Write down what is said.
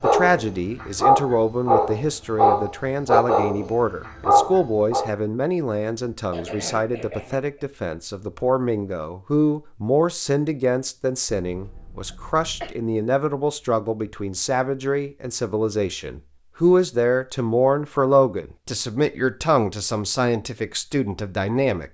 The tragedy is interwoven with the history of the Trans-Allegheny border, and schoolboys have in many lands and tongues recited the pathetic defense of the poor Mingo who, more sinned against than sinning, was crushed in the inevitable struggle between savagery and civilization. Who is there to mourn for Logan? To submit your tongue to some scientific student of dynamics